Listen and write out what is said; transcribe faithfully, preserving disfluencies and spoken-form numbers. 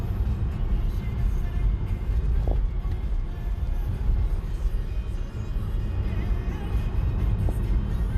(no speech)